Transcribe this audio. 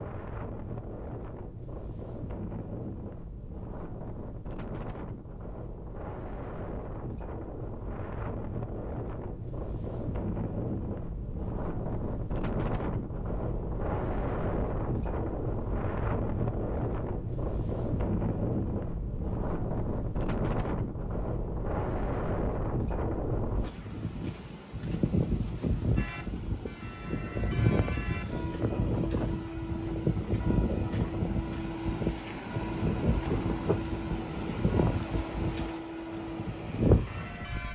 (no speech)